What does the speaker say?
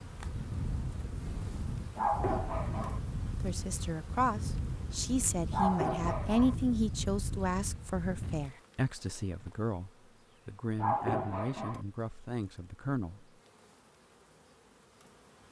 Her sister across, she said he might have anything he chose to ask for her fare. Ecstasy of the girl, the grim admiration and gruff thanks of the colonel.